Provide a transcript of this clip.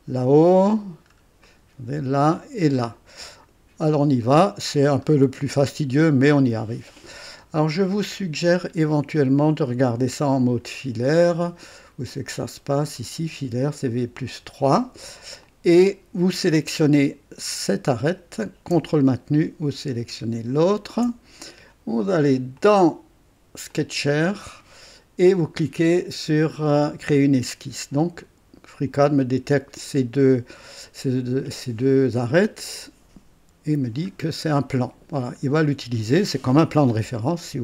là-haut, là et là. Alors on y va, c'est un peu le plus fastidieux, mais on y arrive. Alors je vous suggère éventuellement de regarder ça en mode filaire. Où c'est que ça se passe ici, filaire, c'est V+3. Et vous sélectionnez cette arête, CTRL maintenu, vous sélectionnez l'autre. Vous allez dans Sketcher et vous cliquez sur créer une esquisse. Donc FreeCAD me détecte ces deux arêtes et me dit que c'est un plan. Voilà, il va l'utiliser, c'est comme un plan de référence si vous